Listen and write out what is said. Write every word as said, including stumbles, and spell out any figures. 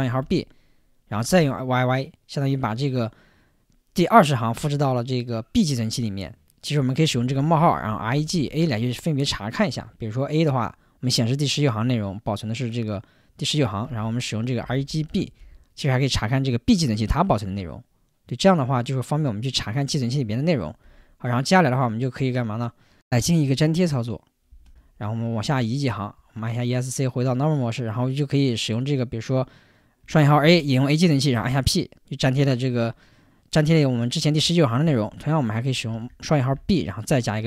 引号 b， 然后再用 yy， 相当于把这个第二十行复制到了这个 b 寄存器里面。其实我们可以使用这个冒号，然后 reg a 来去分别查看一下。比如说 a 的话，我们显示第十九行内容保存的是这个第十九行，然后我们使用这个 reg b， 其实还可以查看这个 b 寄存器它保存的内容。对，这样的话就是方便我们去查看寄存器里边的内容。好，然后接下来的话，我们就可以干嘛呢？来进行一个粘贴操作。然后我们往下移几行，我们按一下 E S C 回到 normal 模式，然后就可以使用这个，比如说双引号 a 引用 a 寄存器，然后按下 P 就粘贴了这个粘贴了我们之前第十九行的内容。同样，我们还可以使用双引号 b， 然后再加一个